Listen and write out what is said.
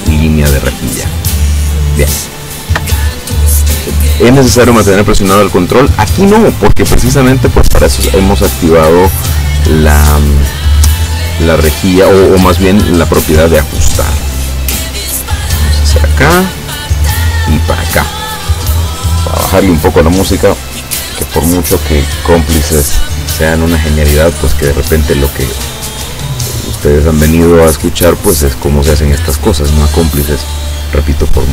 línea de rejilla. Bien. ¿Es necesario mantener presionado el control? Aquí no, porque precisamente pues para eso hemos activado la rejilla, o más bien la propiedad de ajustar. Vamos a hacer acá y para acá. Para bajarle un poco la música, que por mucho que Cómplices sean una genialidad, pues que de repente lo que ustedes han venido a escuchar pues es cómo se hacen estas cosas, no a Cómplices, repito, por